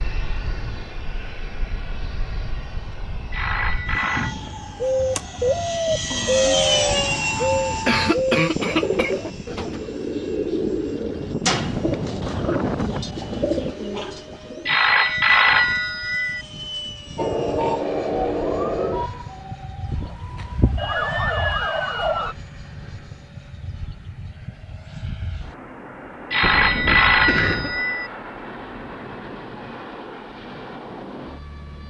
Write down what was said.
(no speech)